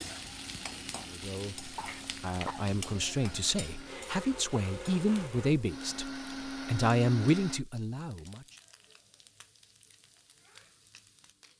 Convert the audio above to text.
Though, I am constrained to say, have its way even with a beast, and I am willing to allow much.